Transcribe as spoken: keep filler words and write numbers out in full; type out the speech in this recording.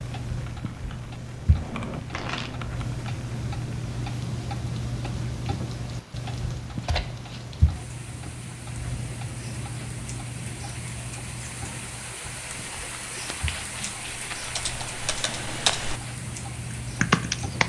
(no speech)